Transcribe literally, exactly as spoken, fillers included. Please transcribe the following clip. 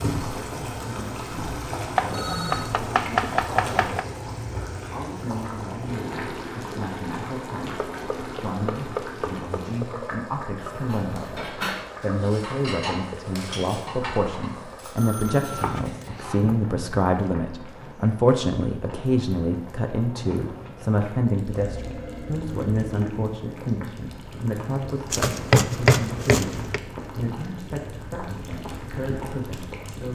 Their military weapons attain colossal proportions, and their projectiles, exceeding the prescribed limit, unfortunately occasionally cut into some offending pedestrian. Those were in this unfortunate condition, and the club was present, and in a respect to occurred the prevent